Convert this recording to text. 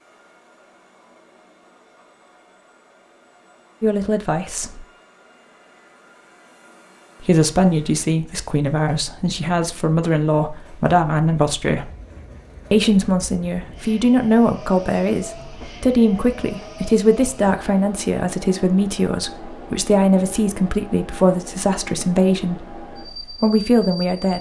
Your little advice. Here's a Spaniard, you see, this queen of ours, and she has for mother-in-law Madame Anne of Austria. Patience, Monseigneur, for you do not know what Colbert is. Study him quickly. It is with this dark financier as it is with meteors, which the eye never sees completely before the disastrous invasion. When we feel them we are dead.